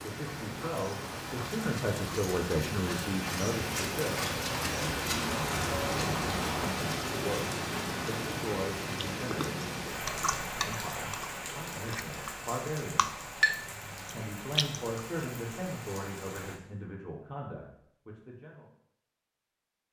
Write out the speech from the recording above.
There's different types of civilization which you should notice exist. Barbarian. And he blamed for asserting the same authority over his individual conduct, which the general